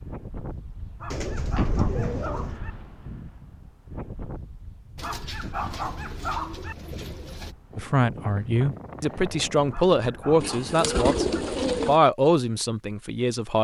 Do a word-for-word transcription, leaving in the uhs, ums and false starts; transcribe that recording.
Front, aren't you? He's a pretty strong pull at headquarters, that's what. Bar owes him something for years of hard